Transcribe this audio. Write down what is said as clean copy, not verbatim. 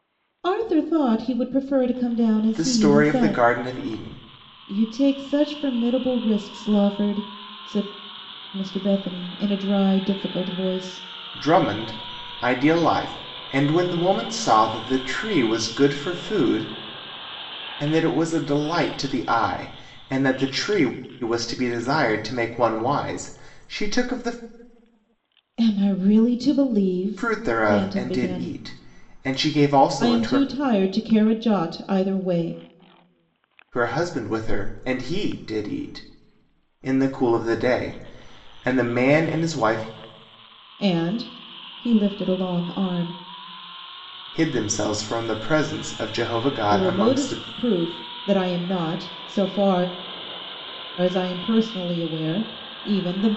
Arthur thought he would prefer to come down and see you. The story of the Garden of Eden. You take such formidable risks, Lawford, said Mr. Bethany in a dry, difficult voice. Drummond, ideal life. And when the woman saw that the tree was good for food, and that it was a delight to the eye, and that the tree was to be desired to make one wise, she took of the Am I really to believe fruit thereof and did eat. And she gave also I am too tired to care a jot either way. Her husband with her, and he did eat in the cool of the day, and the man and his wife, and he lifted a long arm, hid themselves from the presence of Jehovah God amongst the proof that I am not, so far as I am personally aware, even the